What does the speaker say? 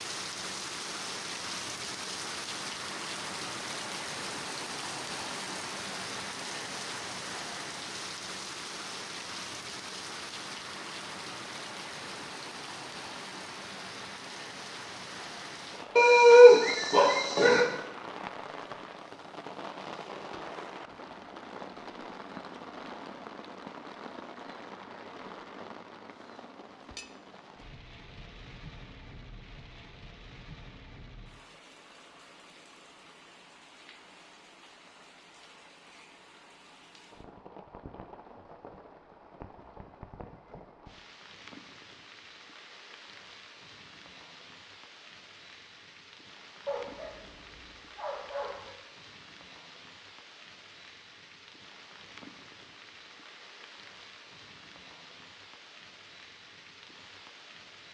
(no speech)